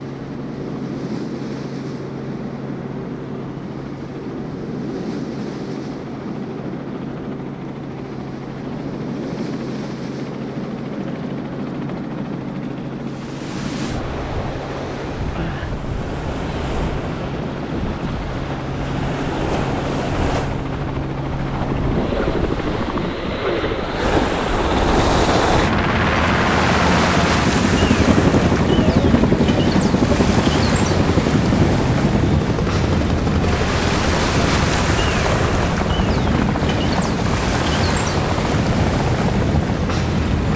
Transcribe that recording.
(no speech)